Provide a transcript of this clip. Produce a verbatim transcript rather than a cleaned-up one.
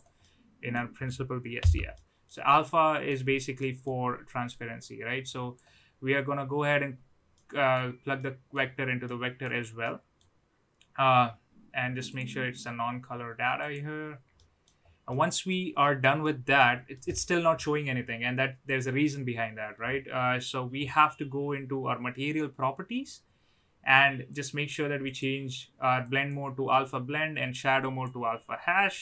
in our principal B S D F. So alpha is basically for transparency, right? So we are going to go ahead and uh, plug the vector into the vector as well. Uh, and just make sure it's a non-color data here. And once we are done with that, it, it's still not showing anything. And that there's a reason behind that, right? Uh, so we have to go into our material properties and just make sure that we change our blend mode to alpha blend and shadow mode to alpha hash.